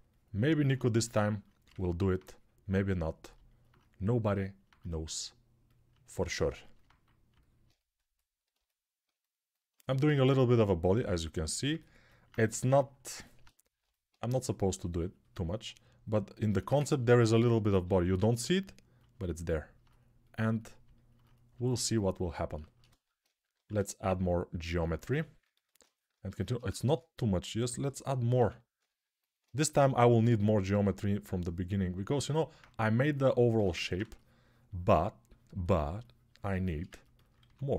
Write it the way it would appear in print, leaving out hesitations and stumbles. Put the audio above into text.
Maybe Nico this time will do it, maybe not. Nobody knows for sure. I'm doing a little bit of a body, as you can see. It's not... I'm not supposed to do it too much, but in the concept there is a little bit of body. You don't see it, but it's there. And we'll see what will happen. Let's add more geometry. And continue. It's not too much, just let's add more. This time I will need more geometry from the beginning, because, you know, I made the overall shape, but I need more.